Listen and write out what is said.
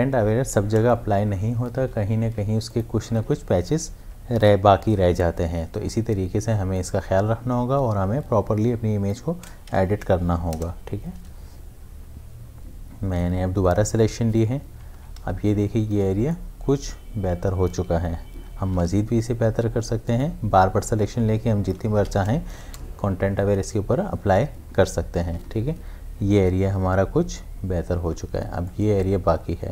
And awareness सब जगह apply नहीं होता, कहीं ना कहीं उसके कुछ ना कुछ पैचेस बाकी रह जाते हैं। तो इसी तरीके से हमें इसका ख्याल रखना होगा और हमें प्रॉपरली अपनी इमेज को एडिट करना होगा। ठीक है, मैंने अब दोबारा सिलेक्शन दी है। अब ये देखिए ये एरिया कुछ बेहतर हो चुका है। हम मज़ीद भी इसे बेहतर कर सकते हैं। बार बार सिलेक्शन लेके हम जितनी बार चाहें कंटेंट अवेयर इसके ऊपर अप्लाई कर सकते हैं। ठीक है, ये एरिया हमारा कुछ बेहतर हो चुका है। अब ये एरिया बाकी है।